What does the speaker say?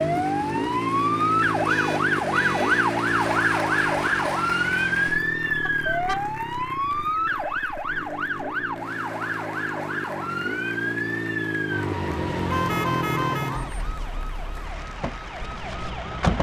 (no speech)